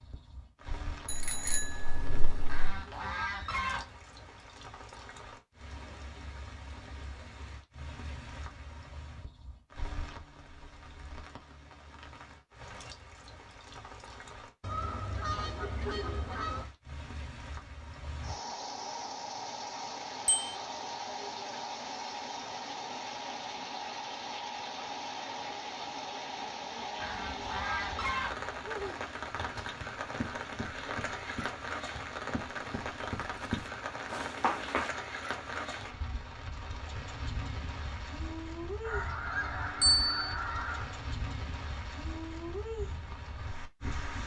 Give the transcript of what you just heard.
(no speech)